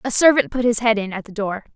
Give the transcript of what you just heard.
A servant put his head in at the door.